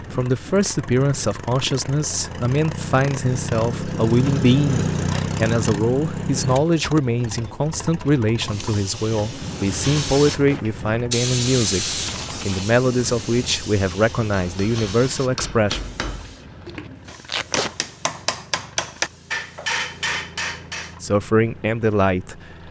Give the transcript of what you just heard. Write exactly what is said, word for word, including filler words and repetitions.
From the first appearance of consciousness, a man finds himself a willing being, and as a rule, his knowledge remains in constant relation to his will. We see in poetry, we find again in music, in the melodies of which we have recognized the universal expression. Suffering and delight,